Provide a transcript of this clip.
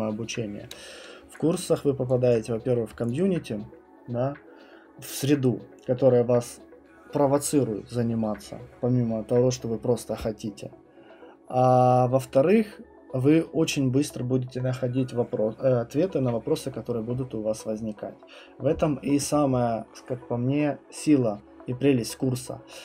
обучения. В курсах вы попадаете, во-первых, в комьюнити, да, в среду, которая вас провоцирует заниматься, помимо того, что вы просто хотите. А во-вторых, вы очень быстро будете находить ответы на вопросы, которые будут у вас возникать. В этом и самая, как по мне, сила и прелесть курса.